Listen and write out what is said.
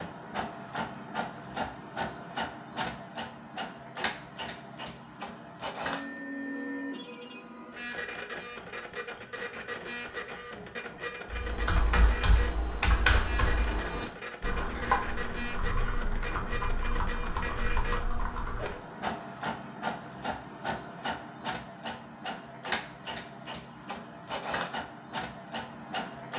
(no speech)